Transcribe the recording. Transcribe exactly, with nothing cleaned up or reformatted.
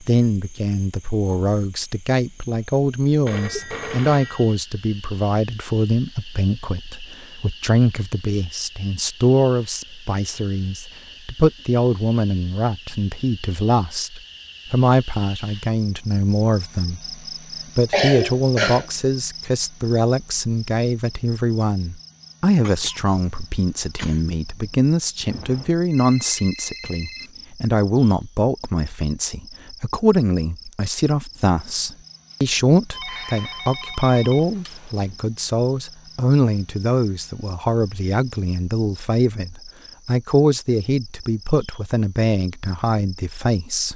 Then began the poor rogues to gape like old mules, and I caused to be provided for them a banquet, with drink of the best, and store of spiceries, to put the old woman in rut and heat of lust. For my part I gained no more of them, but he at all the boxes kissed the relics and gave at every one. I have a strong propensity in me to begin this chapter very nonsensically, and I will not balk my fancy. Accordingly I set off thus. Be short, they occupied all, like good souls, only to those that were horribly ugly and ill-favoured. I caused their head to be put within a bag to hide their face.